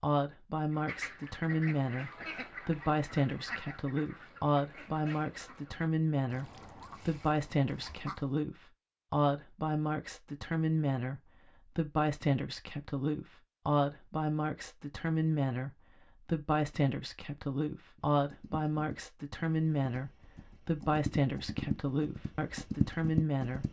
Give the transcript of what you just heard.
awed by Mark's determined manner. The bystanders kept aloof. Awed by Mark's determined manner. The bystanders kept aloof. Awed by Mark's determined manner. The bystanders kept aloof. Awed by Mark's determined manner. The bystanders kept aloof. Awed by Mark's determined manner. The bystanders kept aloof. Mark's determined manner.